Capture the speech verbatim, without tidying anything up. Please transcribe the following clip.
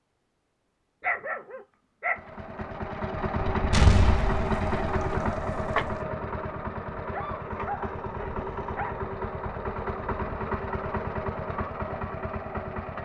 (no speech)